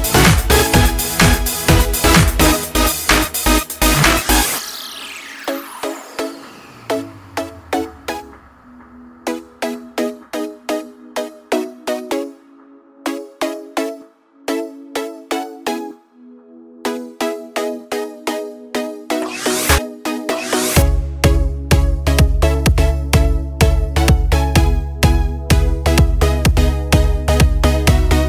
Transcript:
(no speech)